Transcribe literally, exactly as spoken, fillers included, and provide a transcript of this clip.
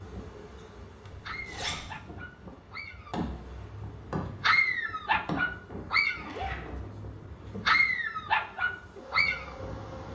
(no speech)